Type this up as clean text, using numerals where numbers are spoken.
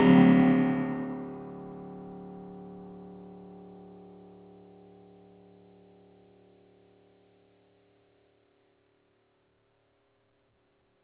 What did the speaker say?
(no speech)